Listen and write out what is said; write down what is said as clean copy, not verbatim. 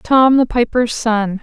Tom the Piper's son.